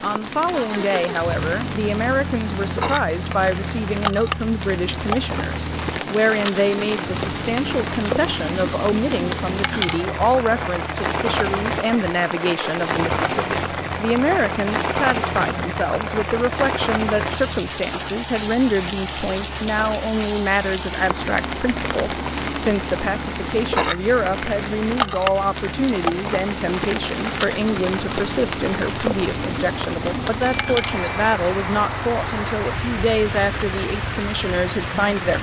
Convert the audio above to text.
On the following day, however, the Americans were surprised by receiving a note from the British commissioners, wherein they made the substantial concession of omitting from the treaty all reference to the fisheries and the navigation of the Mississippi. The Americans satisfied themselves with the reflection that circumstances had rendered these points now only matters of abstract principle, since the pacification of Europe had removed all opportunities and temptations for England to persist in her previous objectionable. But that fortunate battle was not fought until a few days after the 8 commissioners had signed their